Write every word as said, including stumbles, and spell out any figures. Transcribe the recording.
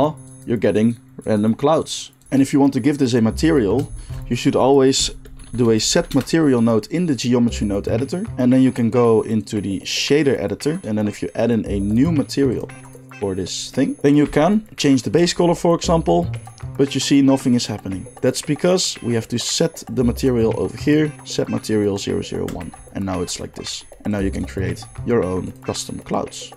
you're getting random clouds. And if you want to give this a material, you should always do a set material node in the geometry node editor, and then you can go into the shader editor, and then if you add in a new material for this thing, then you can change the base color, for example, but you see nothing is happening. That's because we have to set the material over here, set material zero zero one, and now it's like this. And now you can create your own custom clouds.